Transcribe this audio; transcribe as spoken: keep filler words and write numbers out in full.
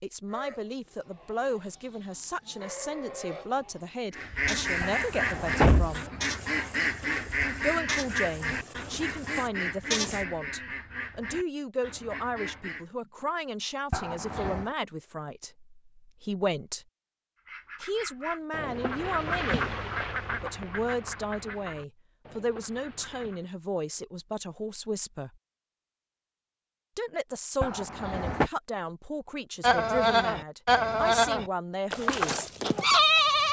It's my belief that the blow has given her such an ascendancy of blood to the head as she'll never get the better from. Go and call Jane. She can find me the things I want. And do you go to your Irish people who are crying and shouting as if they were mad with fright." He went. "He is one man and you are many." But her words died away, for there was no tone in her voice, it was but a hoarse whisper. "Don't let the soldiers come in and cut down poor creatures who are driven mad. I've seen one there who is."